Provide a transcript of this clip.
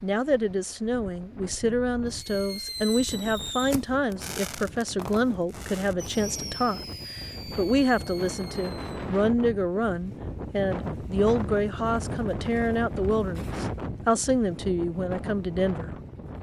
Now that it is snowing, we sit around the stoves, and we should have fine times if Professor Glenholt could have a chance to talk. But we have to listen to Run, Nigger, Run, and The Old Gray Hoss Come a-Tearin' Out the Wilderness. I'll sing them to you when I come to Denver.